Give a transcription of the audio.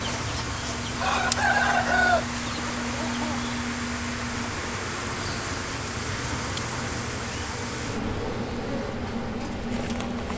(no speech)